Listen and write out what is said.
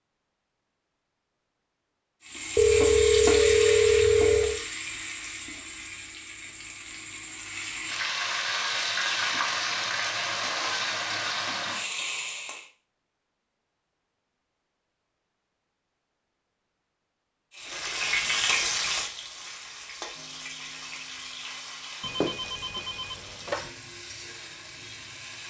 (no speech)